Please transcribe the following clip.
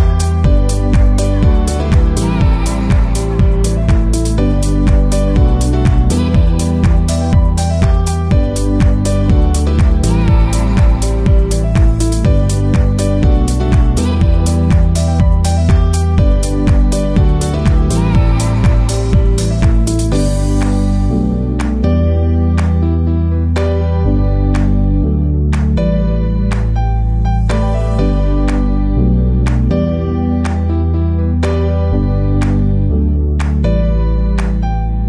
(no speech)